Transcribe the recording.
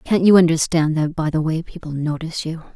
Can't you understand that by the way people notice you?